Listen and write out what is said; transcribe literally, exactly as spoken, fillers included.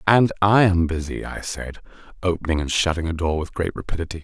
"And I am busy," I said, opening and shutting a door with great rapidity.